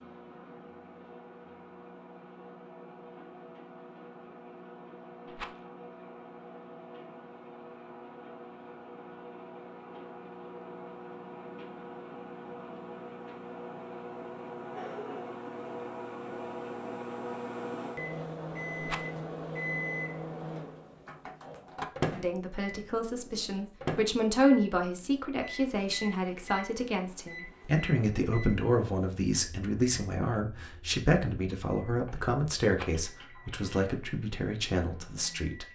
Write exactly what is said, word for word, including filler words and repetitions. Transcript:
The political suspicion which Montoni by his secret accusation had excited against him. Entering at the open door of one of these, and releasing my arm, she beckoned me to follow her up the common staircase, which was like a tributary channel to the street.